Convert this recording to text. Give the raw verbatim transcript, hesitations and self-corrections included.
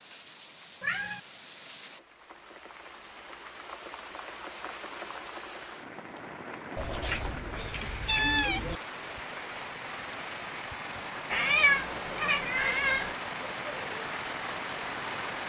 (no speech)